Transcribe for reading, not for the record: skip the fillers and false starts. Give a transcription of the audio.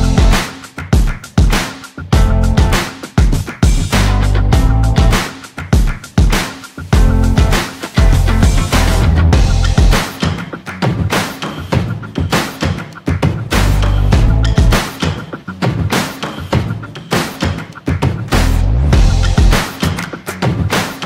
(no speech)